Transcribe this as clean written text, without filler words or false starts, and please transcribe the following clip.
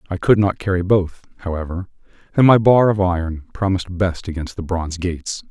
I could not carry both, however, and my bar of iron promised best against the bronze gates.